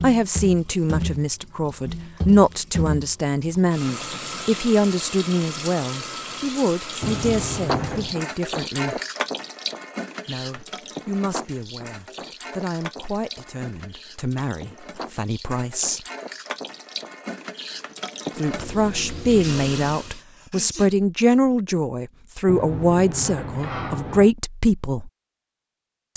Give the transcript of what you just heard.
I have seen too much of Mr. Crawford not to understand his manners. If he understood me as well, he would, I dare say, behave differently. No, you must be aware that I am quite determined to marry Fanny Price. Flute Thrush, being made out, was spreading general joy through a wide circle of great people.